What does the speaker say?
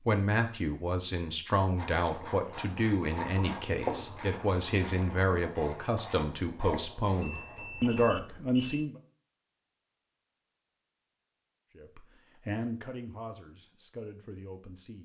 When Matthew was in strong doubt what to do in any case, it was his invariable custom to postpone. In the dark, unseen by the ship, and cutting hawsers scudded for the open sea.